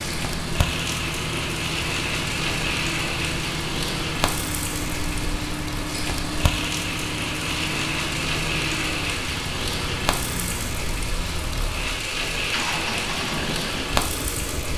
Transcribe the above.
(no speech)